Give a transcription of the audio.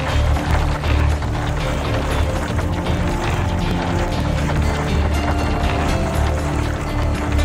(no speech)